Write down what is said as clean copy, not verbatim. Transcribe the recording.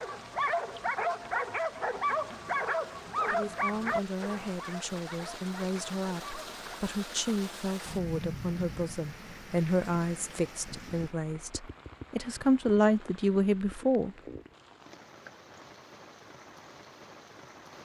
His arm under her head and shoulders and raised her up, but her chin fell forward upon her bosom, and her eyes fixed and glazed. "It has come to light that you were here before."